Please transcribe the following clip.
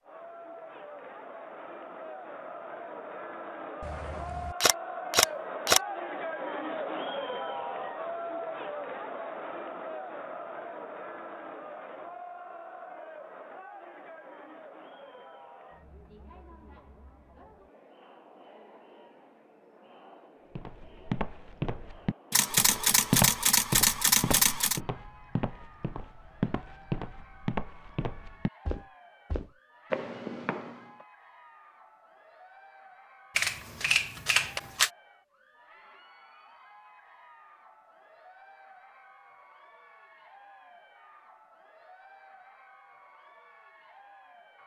(no speech)